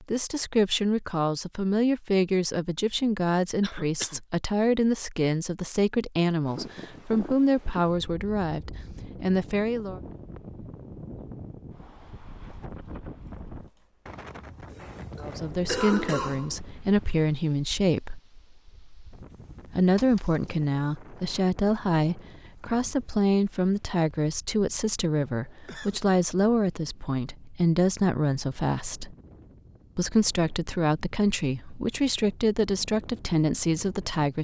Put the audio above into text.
This description recalls the familiar figures of Egyptian gods and priests attired in the skins of the sacred animals from whom their powers were derived, and the fairy lore. Of their skin coverings and appear in human shape. Another important canal, the Shatt el-Hai, crossed the plain from the Tigris to its sister river, which lies lower at this point and does not run so fast. It was constructed throughout the country, which restricted the destructive tendencies of the Tigris